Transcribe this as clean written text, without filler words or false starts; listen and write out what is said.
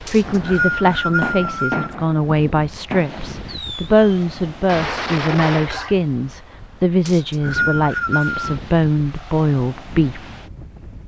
Frequently the flesh on the faces had gone away by strips, the bones had burst through the mellow skins, the visages were like lumps of boned, boiled beef.